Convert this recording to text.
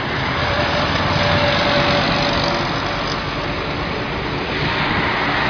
(no speech)